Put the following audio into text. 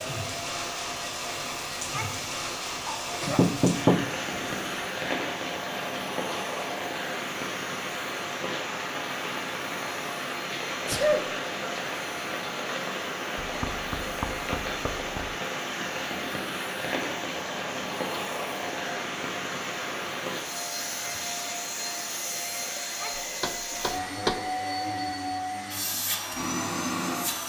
(no speech)